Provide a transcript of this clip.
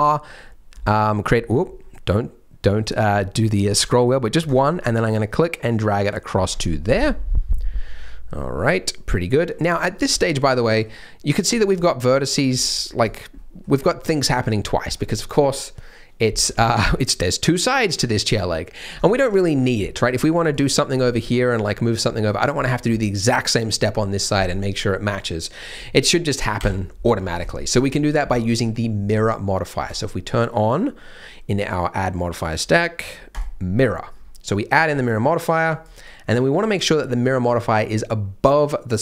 create, whoop, don't do the scroll wheel, but just one, and then I'm going to click and drag it across to there. All right, pretty good. Now at this stage, by the way, you can see that we've got vertices, like we've got things happening twice, because of course there's two sides to this chair leg, and we don't really need it, right? If we want to do something over here and like move something over, I don't want to have to do the exact same step on this side and make sure it matches. It should just happen automatically. So we can do that by using the mirror modifier. So if we turn on in our add modifier stack, mirror. So we add in the mirror modifier, and then we want to make sure that the mirror modifier is above the